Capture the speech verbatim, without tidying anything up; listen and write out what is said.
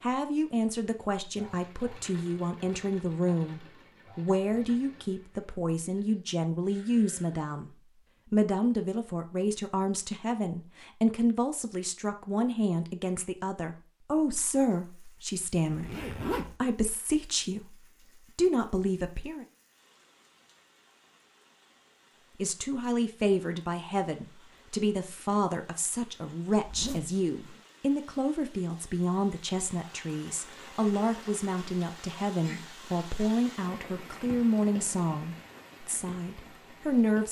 Have you answered the question I put to you on entering the room? Where do you keep the poison you generally use, madame? Madame de Villefort raised her arms to heaven and convulsively struck one hand against the other. "Oh, sir," she stammered, "I beseech you, do not believe appearance is too highly favored by heaven to be the father of such a wretch as you." In the clover fields beyond the chestnut trees, a lark was mounting up to heaven while pouring out her clear morning song. It sighed, her nerves